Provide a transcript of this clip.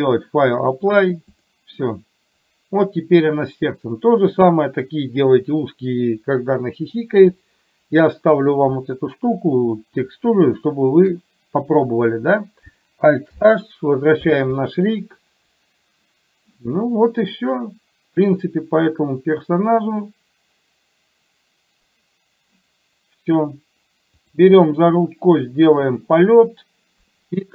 Делать файл apply. Все. Вот теперь она с сердцем. То же самое, такие делайте узкие, когда она хихикает. Я оставлю вам вот эту штуку, текстуру, чтобы вы попробовали, да? Alt-H, возвращаем наш риг. Ну вот и все. В принципе, по этому персонажу. Все. Берем за ручку, делаем полет.